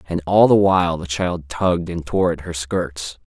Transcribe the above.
and all the while the child tugged and tore at her skirts.